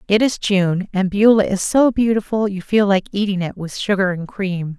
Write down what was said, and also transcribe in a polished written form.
It is June, and Beulah is so beautiful you feel like eating it with sugar and cream.